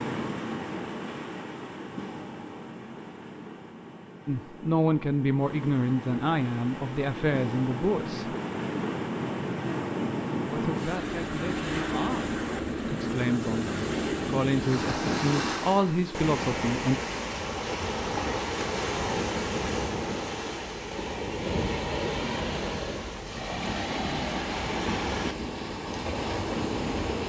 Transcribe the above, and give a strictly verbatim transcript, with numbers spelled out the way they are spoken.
No one can be more ignorant than I am of the affairs in the Bourse." "What a bad calculator you are!" exclaimed Bond, calling to his assistant all his philosophy and